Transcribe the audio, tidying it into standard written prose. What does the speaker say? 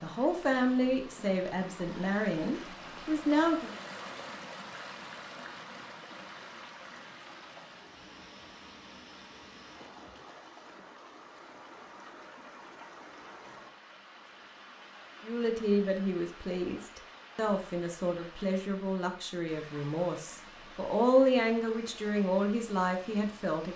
The whole family, save absent Marian, was now but he was pleased himself in a sort of pleasurable luxury of remorse for all the anger which during all his life he had felt